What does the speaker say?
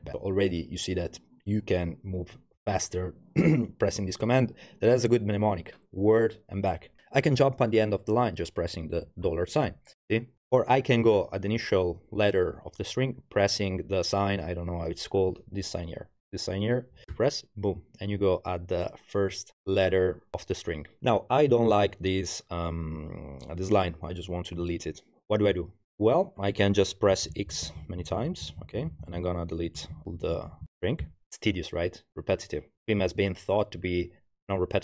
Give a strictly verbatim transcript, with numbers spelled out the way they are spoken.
already you see that you can move faster pressing this command. That has a good mnemonic, word and back. I can jump on the end of the line just pressing the dollar sign, see? Or I can go at the initial letter of the string, pressing the sign, I don't know how it's called, this sign here. This sign here, press, boom, and you go at the first letter of the string. Now, I don't like this, um, this line, I just want to delete it. What do I do? Well, I can just press X many times, okay? And I'm gonna delete the string. It's tedious, right? Repetitive. Vim has been thought to be non-repetitive.